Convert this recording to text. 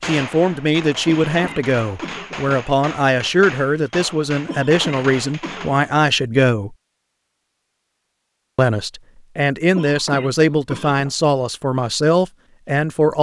She informed me that she would have to go, whereupon I assured her that this was an additional reason why I should go. And in this I was able to find solace for myself and for all.